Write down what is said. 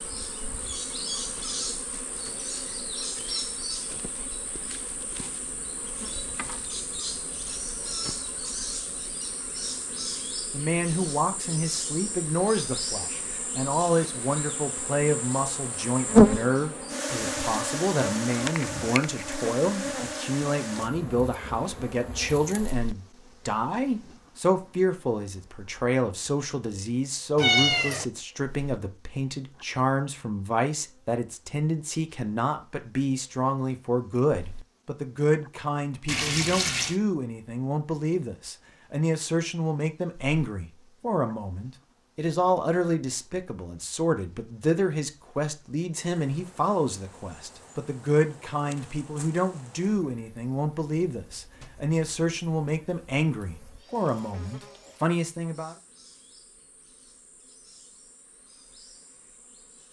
The man who walks in his sleep ignores the flesh and all its wonderful play of muscle, joint, and nerve. Is it possible that a man is born to toil, accumulate money, build a house, beget children, and die? So fearful is its portrayal of social disease, so ruthless its stripping of the painted charms from vice, that its tendency cannot but be strongly for good. But the good, kind people who don't do anything won't believe this, and the assertion will make them angry for a moment. It is all utterly despicable and sordid, but thither his quest leads him, and he follows the quest. But the good, kind people who don't do anything won't believe this, and the assertion will make them angry for a moment. Funniest thing about it?